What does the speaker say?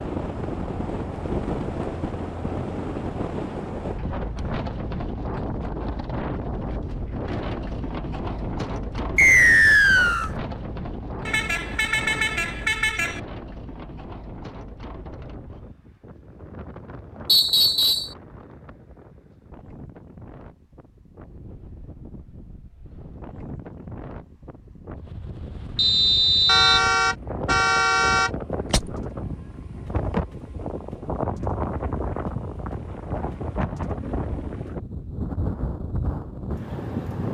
(no speech)